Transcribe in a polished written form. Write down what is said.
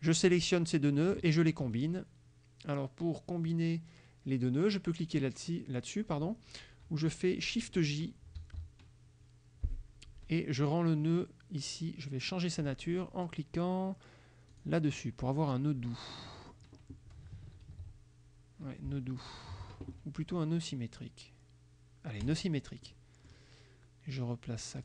Je sélectionne ces 2 nœuds et je les combine. Alors pour combiner les 2 nœuds, je peux cliquer là-dessus, où je fais Shift-J et je rends le nœud ici. Je vais changer sa nature en cliquant là-dessus pour avoir un nœud doux. Ouais, nœud doux. Ou plutôt un nœud symétrique. Allez, nœud symétrique. Et je replace ça